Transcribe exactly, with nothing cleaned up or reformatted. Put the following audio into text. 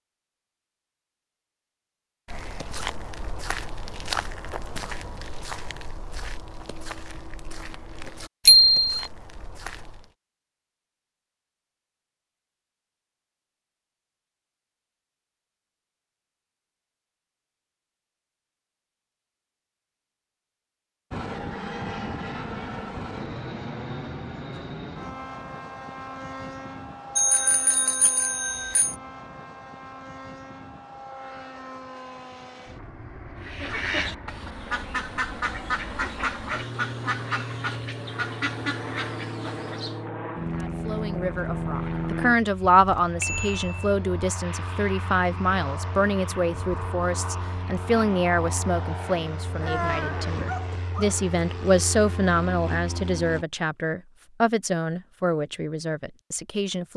River of rock. The current of lava on this occasion flowed to a distance of thirty-five miles, burning its way through the forests and filling the air with smoke and flames from the ignited timber. This event was so phenomenal as to deserve a chapter of its own, for which we reserve it. This occasion